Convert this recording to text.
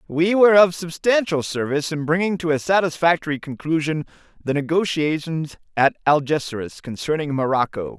We were of substantial service in bringing to a satisfactory conclusion the negotiations at Algeciras concerning Morocco,